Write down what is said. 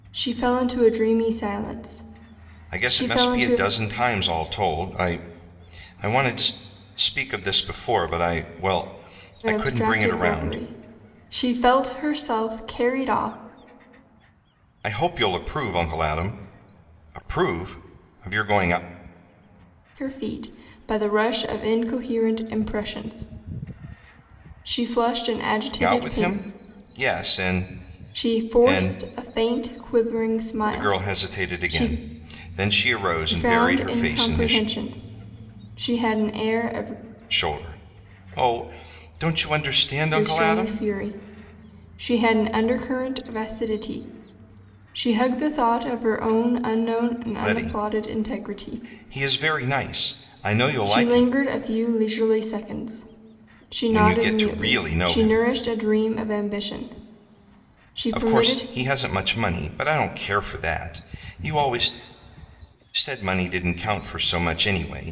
She fell into a dreamy silence. I guess it must be a dozen times all told. I wanted to speak of this before, but I couldn't bring it around. She felt herself carried off. I hope you'll approve, Uncle Adam. Approve of your going up her feet by the rush of incoherent impressions. She flushed an agitated out with pink. Him? Yes, and... She forced a faint, quivering smile. The girl hesitated again. Then she arose and buried her face in his She had an air of shoulder. Oh, don't you understand, Uncle Adam? Fury. She had an undercurrent of acidity. She hugged the thought of her own unknown and unapplauded integrity. He is very nice. I know you'll like him. She lingered a few leisurely seconds. She nodded mutely. Really know she nourished a dream of ambition. Of course, he hasn't much money, but I don't care for that. You always said money didn't count for so much anyway.